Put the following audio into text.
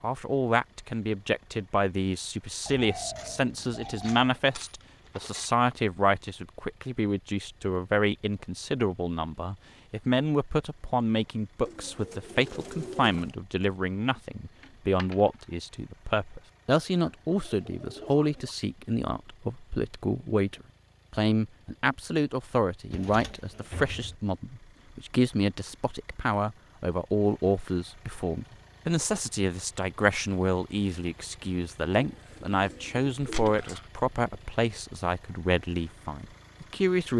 After all that can be objected by these supercilious censors, it is manifest the society of writers would quickly be reduced to a very inconsiderable number if men were put upon making books with the fatal confinement of delivering nothing beyond what is to the purpose. Does he not also leave us wholly to seek in the art of political wagering? Claim an absolute authority in right as the freshest modern, which gives me a despotic power over all authors before me. The necessity of this digression will easily excuse the length, and I have chosen for it as proper a place as I could readily find. The curious